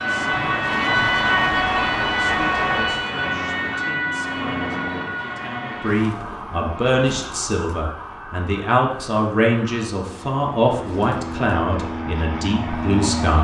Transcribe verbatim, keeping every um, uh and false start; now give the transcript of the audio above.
Are burnished silver, and the Alps are ranges of far-off white cloud in a deep blue sky.